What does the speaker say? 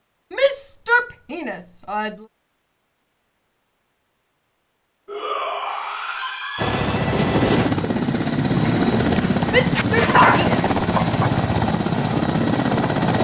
Mr. Penis, Mr. Penis!